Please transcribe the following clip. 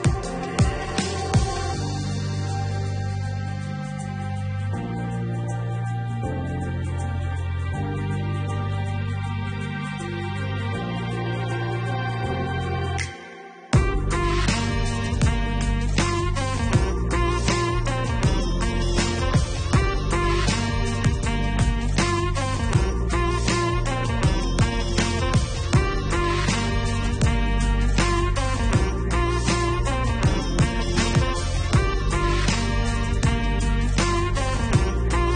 (no speech)